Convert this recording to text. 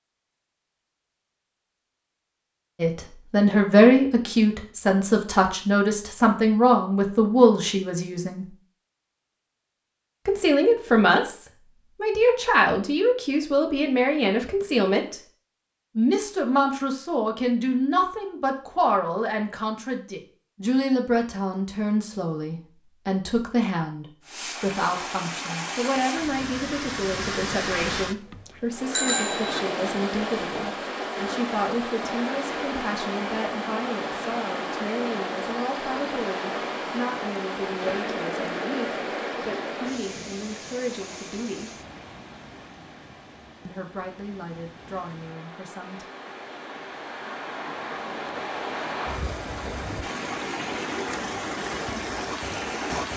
Then her very acute sense of touch noticed something wrong with the wool she was using. "Concealing it from us? My dear child, do you accuse Willoughby and Marianne of concealment?" "Mr. Montresor can do nothing but quarrel and contradict." Julie Le Breton turned slowly, and took the hand without unction. But whatever might be the particulars of their separation, her sister's affliction was indubitable, and she thought with gratuitous compassion that violent sorrow which Marianne was in all probability not merely giving way to as a relief, but feeding and encouraging to duty. In her brightly lighted drawing room for some time.